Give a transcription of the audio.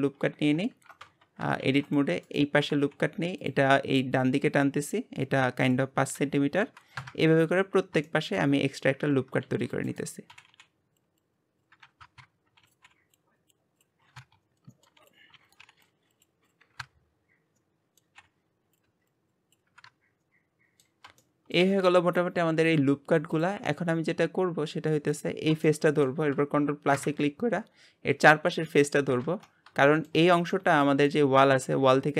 Loop কাট নিয়ে নিই, edit মোডে এই পাশে লুপ কাট নেই, এটা এই ডান দিকে টানতেছি, এটা কাইন্ড অফ 5 সেন্টিমিটার। এভাবে করে প্রত্যেক পাশে আমি এক্সট্রা একটা লুপ কাট তৈরি করে নিতেছি। এই হয়ে গেল মোটামুটি আমাদের এই লুপ কাটগুলা। এখন আমি যেটা করব সেটা হইতেছে এই ফেসটা ধরবো, এরপর কন্ট্রোল+এ ক্লিক করে এর চারপাশের ফেসটা ধরবো, কারণ এই অংশটা আমাদের যে ওয়াল আছে ওয়াল থেকে